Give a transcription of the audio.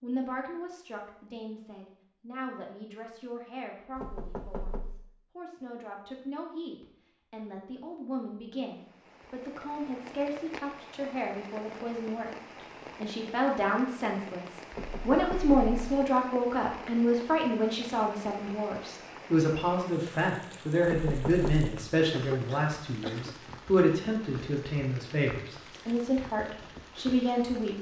When the bargain was struck, the dame said: "Now let me dress your hair properly for once." Poor Snowdrop took no heed, and let the old woman begin; but the comb had scarcely touched her hair before the poison worked, and she fell down senseless. When it was morning, Snowdrop woke up, and was frightened when she saw the 7 dwarfs. It was a positive fact, for there had been a good many, especially during the last 2 years, who had attempted to obtain those favours. In innocent heart she began to weep.